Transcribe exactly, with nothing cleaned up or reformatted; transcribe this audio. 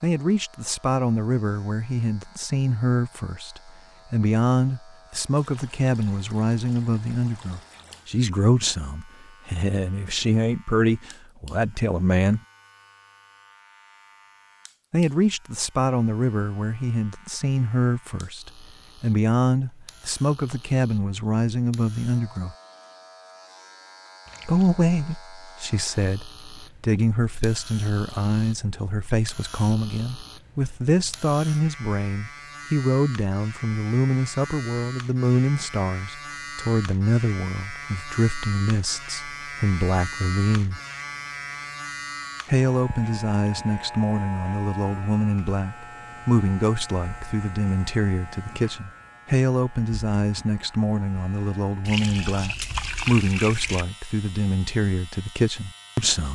They had reached the spot on the river where he had seen her first, and beyond, the smoke of the cabin was rising above the undergrowth. "She's growed some, and if she ain't pretty, well, I'd tell a man." They had reached the spot on the river where he had seen her first, and beyond, the smoke of the cabin was rising above the undergrowth. "Go away," she said, digging her fist into her eyes until her face was calm again. With this thought in his brain, he rode down from the luminous upper world of the moon and stars toward the netherworld of drifting mists and black ravine. Hale opened his eyes next morning on the little old woman in black, moving ghost-like through the dim interior to the kitchen. Hale opened his eyes next morning on the little old woman in black, moving ghost-like through the dim interior to the kitchen. "So